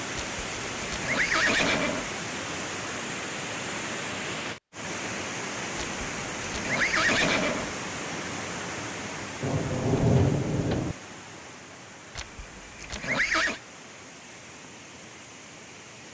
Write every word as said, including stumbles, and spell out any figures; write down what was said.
(no speech)